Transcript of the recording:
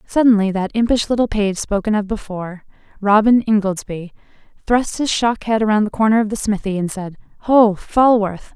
Suddenly that impish little page spoken of before, Robin Ingoldsby, thrust his shock head around the corner of the smithy and said, "Ho, Falworth!